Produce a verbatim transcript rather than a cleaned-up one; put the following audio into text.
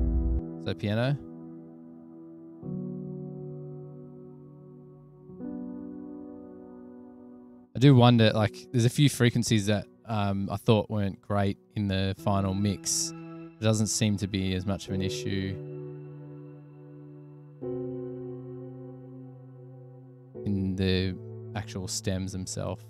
Is that piano? I do wonder, like, there's a few frequencies that um, I thought weren't great in the final mix. It doesn't seem to be as much of an issue in the actual stems themselves.